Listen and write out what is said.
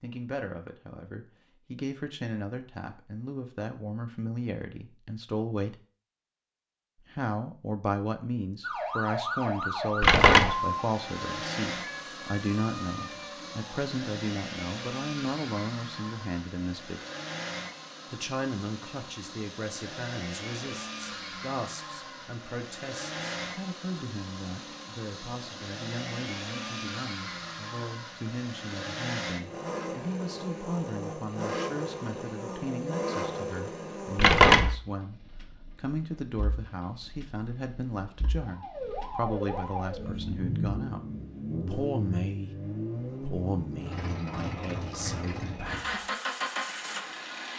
Thinking better of it, however, he gave her chin another tap in lieu of that warmer familiarity, and stole away. How, or by what means, for I scorn to sully happiness by falsehood or deceit, I do not know. At present I do not know, but I am not alone or single-handed in this business. The Chinaman clutches the aggressive hands, resists, gasps, and protests. It had occurred to him that, very possibly, the young lady might be benumbed, although to him she never had been, and he was still pondering upon the surest method of obtaining access to her in his thoughts, when, coming to the door of the house, he found it had been left ajar, probably by the last person who had gone out. Poor me, my head is so bad.